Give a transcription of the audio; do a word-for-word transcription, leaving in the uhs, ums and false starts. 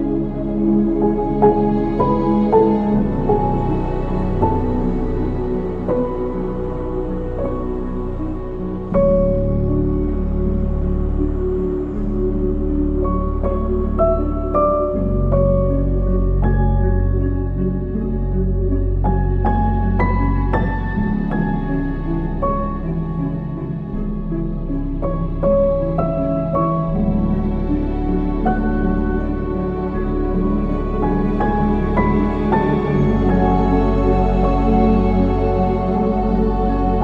(no speech)